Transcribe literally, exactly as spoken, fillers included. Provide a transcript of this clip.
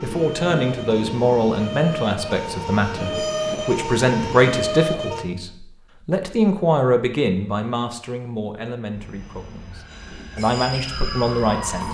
Before turning to those moral and mental aspects of the matter, which present the greatest difficulties, let the inquirer begin by mastering more elementary problems. And I managed to put them on the right centre.